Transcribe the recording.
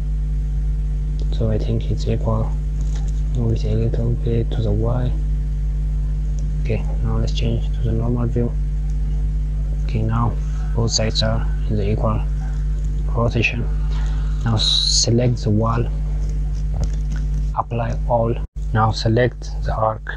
So I think it's equal with a little bit to the y. Okay, now let's change to the normal view. Okay, now both sides are in the equal rotation. Now select the wall, apply all. Now select the arc